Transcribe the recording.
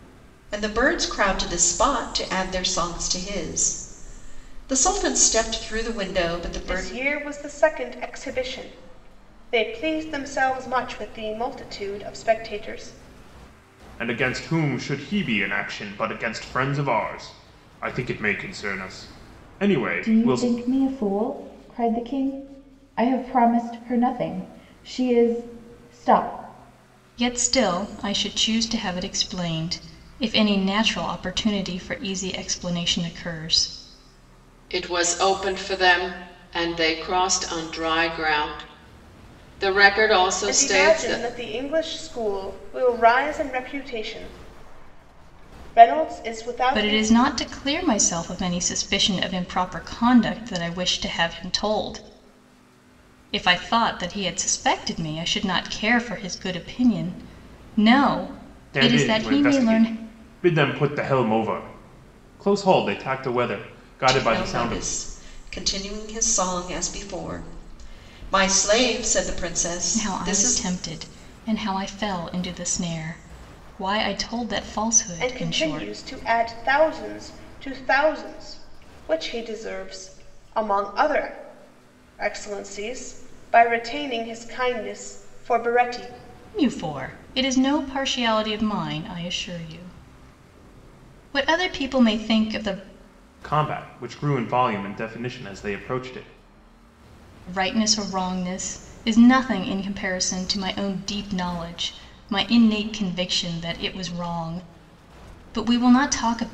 and the birds crowd to this spot to add their songs to his. The Sultan stepped through the window, but the birds... This year was the second exhibition. They pleased themselves much with the multitude of spectators. And against whom should he be in action but against friends of ours? I think it may concern us. Anyway, Do you think me a fool? Cried the king. I have promised her nothing. She is... Stop. Yet still I should choose to have it explained, if any natural opportunity for easy explanation occurs. It was opened for them, and they crossed on dry ground. The record also states that the English school will rise in reputation. Reynolds is without... But it is not to clear myself of any suspicion of improper conduct that I wish to have him told. If I thought that he had suspected me, I should not care for his good opinion. No, it is that he may learn... Bid them put the helm over. Close hauled, they tack the weather, guided by the sound of... Continuing his song as before. My slave, said the princess. How I was tempted, and how I fell into the snare. Why I told that falsehood, and continues to add thousands to thousands, which he deserves, among other excellencies, by retaining his kindness for Baretti. You four, it is no partiality of mine, I assure you. What other people may think of the combat, which grew in volume and definition as they approached it. Rightness or wrongness is nothing in comparison to my own deep knowledge, my innate conviction that it was wrong. But we will not talk of